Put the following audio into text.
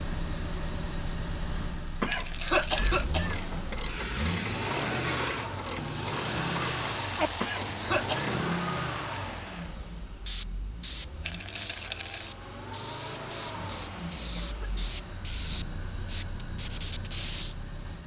(no speech)